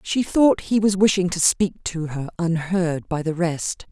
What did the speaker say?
She thought he was wishing to speak to her unheard by the rest.